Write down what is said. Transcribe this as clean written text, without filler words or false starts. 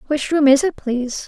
Which room is it, please?